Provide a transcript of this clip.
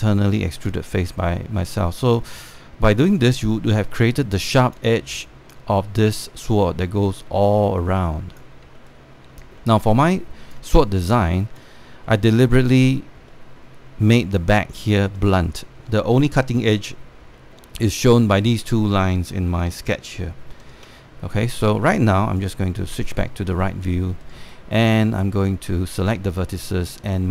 internally extruded face by myself. So by doing this, you would have created the sharp edge of this sword that goes all around. Now for my sword design, I deliberately made the back here blunt. The only cutting edge is shown by these two lines in my sketch here. Okay, so right now I'm just going to switch back to the right view, and I'm going to select the vertices and